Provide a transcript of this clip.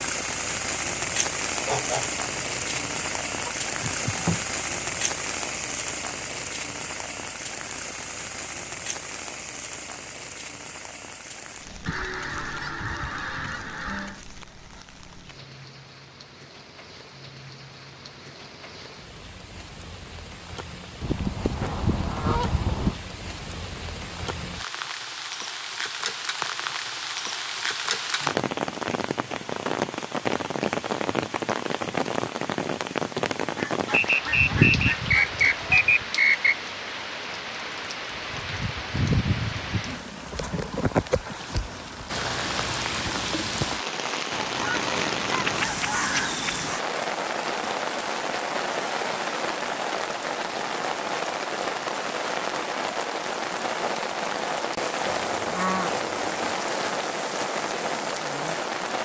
(no speech)